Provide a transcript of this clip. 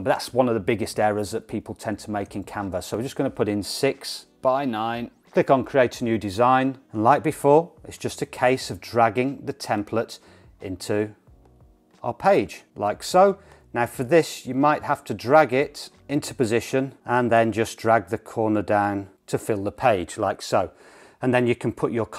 But that's one of the biggest errors that people tend to make in Canva. So we're just going to put in 6 by 9. Click on Create a New Design. And like before, it's just a case of dragging the template into our page, like so. Now for this, you might have to drag it into position and then just drag the corner down to fill the page, like so. And then you can put your